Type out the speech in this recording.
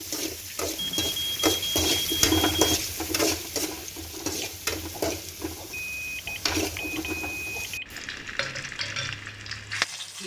(no speech)